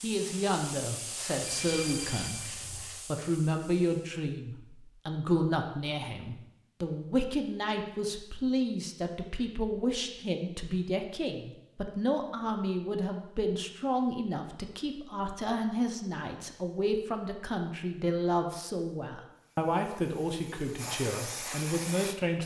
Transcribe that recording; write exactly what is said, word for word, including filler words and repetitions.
"He is yonder," said Sir Lucan, "but remember your dream, and go not near him." The wicked knight was pleased that the people wished him to be their king, but no army would have been strong enough to keep Arthur and his knights away from the country they loved so well. My wife did all she could to cheer us, and it was no strange